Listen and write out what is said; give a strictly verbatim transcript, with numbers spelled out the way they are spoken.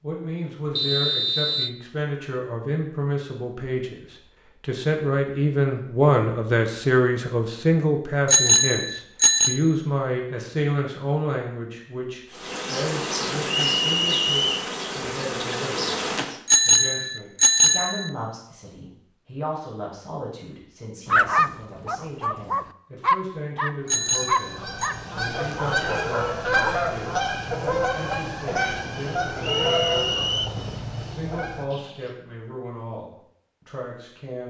What means was there except the expenditure of impermissible pages to set right even one of that series of single passing hints, to use my assailant's own language, which against me? Gammon loves the city. He also loves solitude, since he has something of the sage in him. At first I intended to protest, and to take up the talk about you. All empty space begins to contain over. A single false step may ruin all. Tracks can